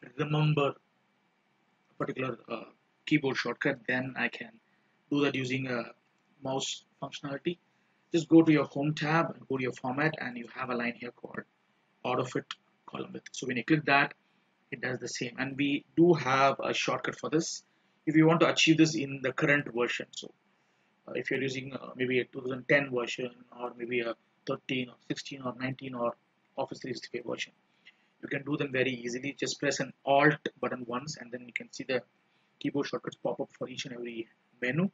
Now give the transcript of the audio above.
remember a particular keyboard shortcut, then I can do that using a mouse functionality. Just go to your home tab and go to your format, and you have a line here called AutoFit column width. So when you click that, it does the same, and we do have a shortcut for this if you want to achieve this in the current version. So if you're using maybe a 2010 version, or maybe a 13 or 16 or 19 or Office 365 version, you can do them very easily. Just press an Alt button once, and then you can see the keyboard shortcuts pop up for each and every menu.